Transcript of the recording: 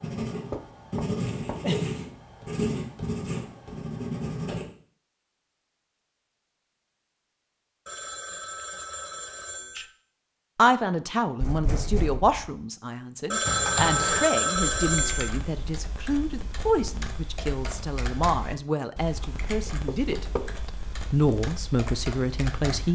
I found a towel in one of the studio washrooms, I answered, and Craig has demonstrated that it is a clue to the poison which killed Stella Lamar as well as to the person who did it. Nor smoke a cigarette in a place he